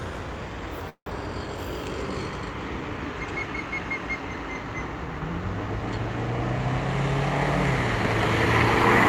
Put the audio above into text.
(no speech)